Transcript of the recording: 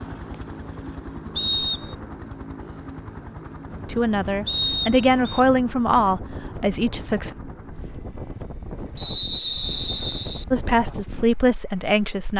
to another, and again recoiling from all, as each successive was passed a sleepless and anxious night.